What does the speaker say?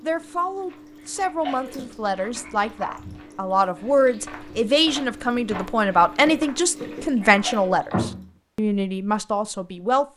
There followed several months of letters like that. A lot of words, evasion of coming to the point about anything, just conventional letters. The community must also be wealthy.